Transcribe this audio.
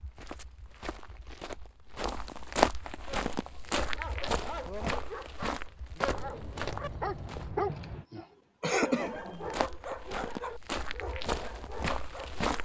(no speech)